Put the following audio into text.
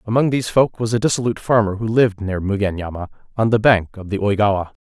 Among these folk was a dissolute farmer who lived near Mugenyama on the bank of the Oigawa.